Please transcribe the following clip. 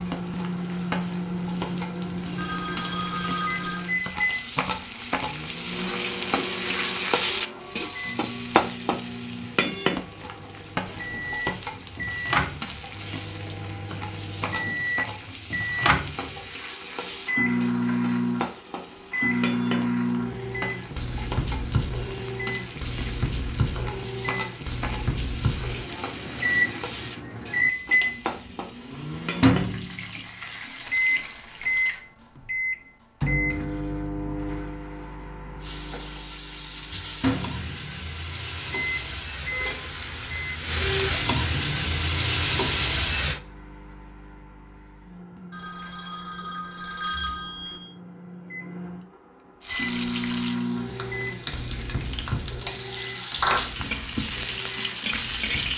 (no speech)